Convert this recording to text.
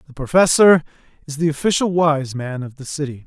The professor is the official wise man of the city.